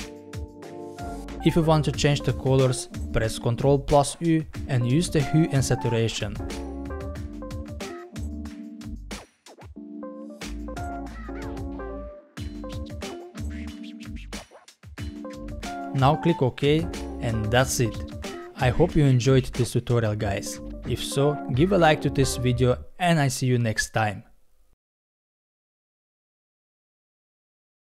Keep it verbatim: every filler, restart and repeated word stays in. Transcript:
If you want to change the colors, press control plus U and use the hue and saturation. Now click OK, and that's it. I hope you enjoyed this tutorial, guys. If so, give a like to this video and I see you next time.